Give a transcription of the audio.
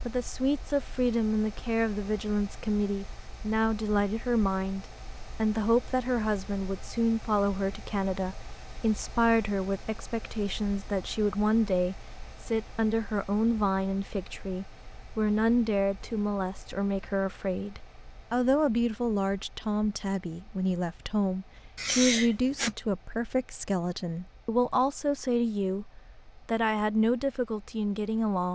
but the sweets of freedom and the care of the Vigilance Committee now delighted her mind, and the hope that her husband would soon follow her to Canada inspired her with expectations that she would one day sit under her own vine and fig tree, where none dared to molest or make her afraid. Although a beautiful large Tom tabby when he left home, she was reduced to a perfect skeleton. I will also say to you that I had no difficulty in getting along